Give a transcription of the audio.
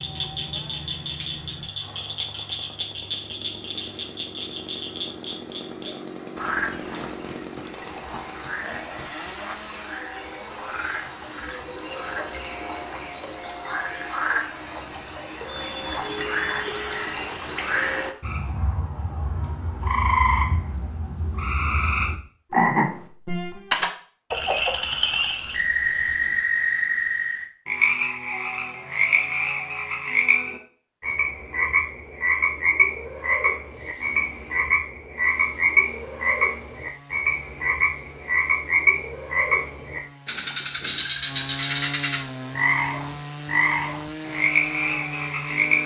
(no speech)